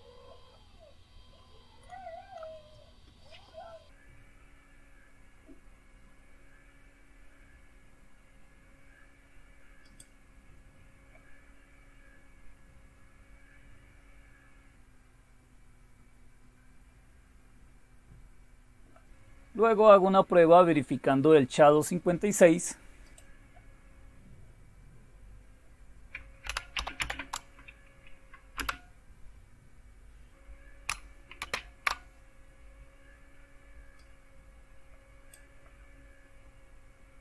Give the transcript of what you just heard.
Luego hago una prueba verificando el SHA-256.